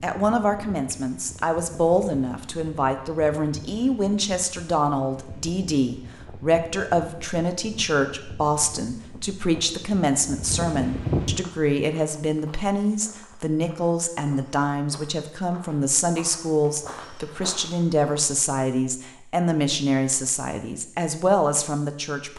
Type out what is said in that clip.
At one of our commencements, I was bold enough to invite the Reverend E. Winchester Donald, D.D., rector of Trinity Church, Boston, to preach the commencement sermon. To a degree, it has been the pennies, the nickels, and the dimes which have come from the Sunday schools, the Christian Endeavor societies, and the missionary societies, as well as from the church